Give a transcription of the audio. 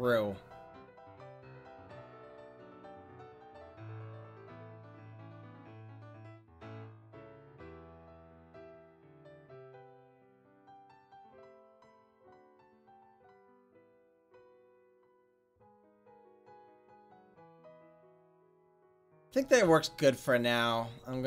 True. I think that works good for now. I'm